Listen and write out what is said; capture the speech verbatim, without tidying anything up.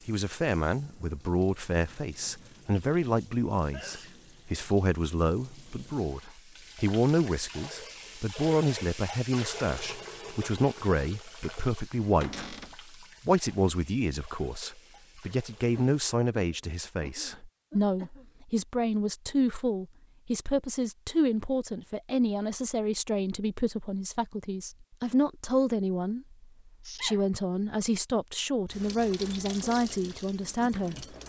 He was a fair man, with a broad, fair face, and very light blue eyes. His forehead was low, but broad. He wore no whiskers, but bore on his lip a heavy moustache, which was not grey, but perfectly white. White it was with years, of course, but yet it gave no sign of age to his face. No, his brain was too full, his purposes too important for any unnecessary strain to be put upon his faculties. "I've not told anyone," she went on, as he stopped short in the road in his anxiety to understand her.